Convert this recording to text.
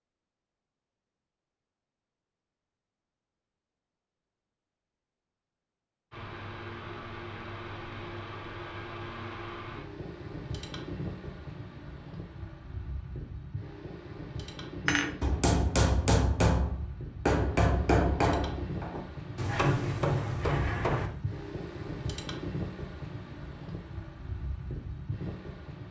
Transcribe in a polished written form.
(no speech)